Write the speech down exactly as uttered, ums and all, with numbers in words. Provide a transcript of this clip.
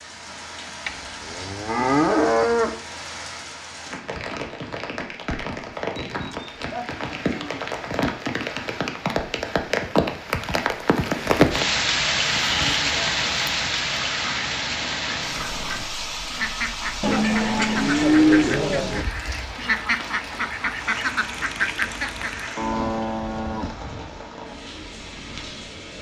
(no speech)